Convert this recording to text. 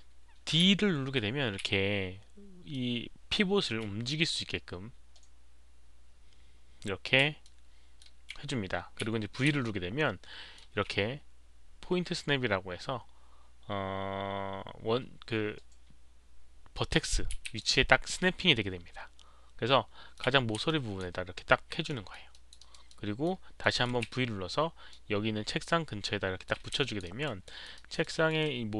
D를 누르게 되면 이렇게 이 피봇을 움직일 수 있게끔 이렇게 해줍니다. 그리고 이제 V를 누르게 되면 이렇게 포인트 스냅이라고 해서 버텍스 위치에 딱 스냅핑이 되게 됩니다. 그래서 가장 모서리 부분에다 이렇게 딱 해주는 거예요. 그리고 다시 한번 V를 눌러서 여기 있는 책상 근처에다 이렇게 딱 붙여주게 되면 책상의 이